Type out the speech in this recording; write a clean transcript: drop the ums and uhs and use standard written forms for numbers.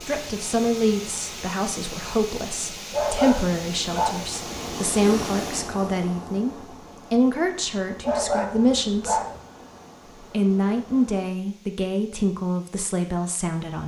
Stripped of summer leaves, the houses were hopeless, temporary shelters, the Sam Clarks called that evening, and encouraged her to describe the missions. And night and day, the gay tinkle of the sleigh bells sounded on